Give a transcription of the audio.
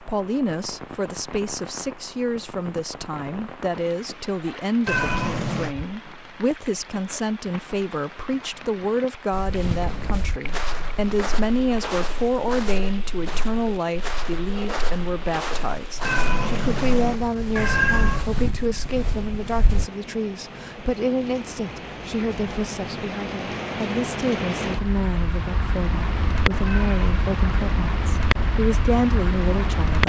Paulinus, for the space of 6 years from this time, that is, till the end of the king's reign, with his consent and favour preached the word of God in that country, and as many as were foreordained to eternal life believed and were baptized. She quickly ran down the nearest pond, hoping to escape them in the darkness of the trees, but in an instant she heard their footsteps behind her. At this table sat a man of about 40, with a merry and open countenance. He was dandling a little child